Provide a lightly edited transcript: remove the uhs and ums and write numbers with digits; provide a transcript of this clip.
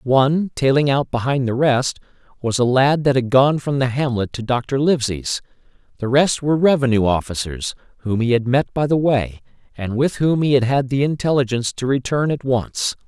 One, tailing out behind the rest, was a lad that had gone from the hamlet to Dr. Livesey's. The rest were revenue officers, whom he had met by the way, and with whom he had had the intelligence to return at once.